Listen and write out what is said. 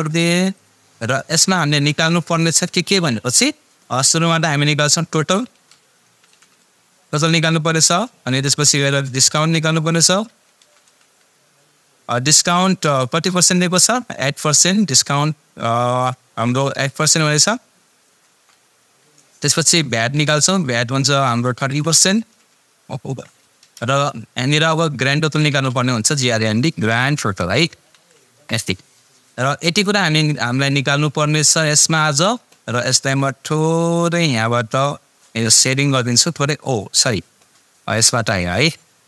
दिए र यसमा हामीले निकाल्नु पर्ने छ के भनेपछि सुरुमा त हामी निकाल्छौं टोटल निकाल्नु पर्नेछ अनि त्यसपछि गएर डिस्काउन्ट निकाल्नु पर्नेछ डिस्काउन्ट कति % दिएको छ 8% डिस्काउन्ट हाम्रो 8% भनेछ त्यसपछि भ्याट निकाल्छौं भ्याट भन्छ हाम्रो 30% र यहाँनिर अब ग्रान्ड टोटल निकाल्नु पर्ने हुन्छ जीआरएनडी ग्रान्ड टोटल है यस्तै र यति कुरा हामीलाई निकाल्नु पर्ने छ यसमा आज र यसलाई म थोरै यहाँबाट यो सेडिङ गरिदिन्छु थोरै यसबाट है